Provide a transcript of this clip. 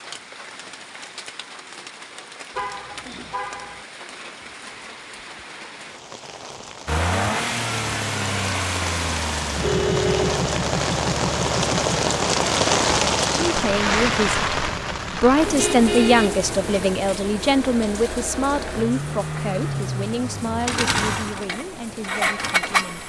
Brightest and the youngest of living elderly gentlemen, with his smart blue frock coat, his winning smile, his ruby ring, and his very complimentary